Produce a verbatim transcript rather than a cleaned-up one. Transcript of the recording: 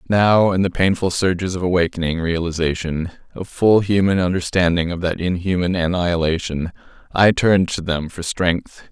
Now, in the painful surges of awakening realization, of full human understanding of that inhuman annihilation, I turned to them for strength,